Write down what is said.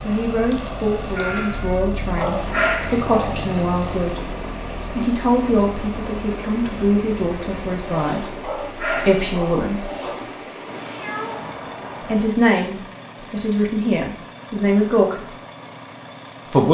When he rode thoughtfully on his royal train to a cottage in a wild wood, and he told the old people that he had come to woo their daughter for his bride, if she were willing. And his name, it is written here, his name is Gorkis.